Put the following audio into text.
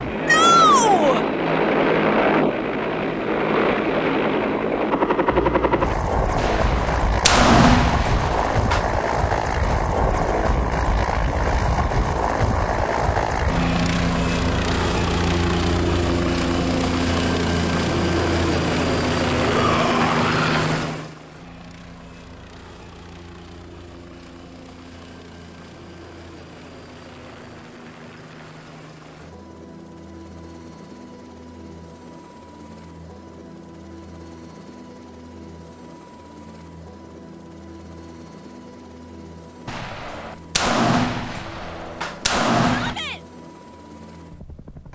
No!